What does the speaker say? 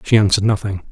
She answered nothing.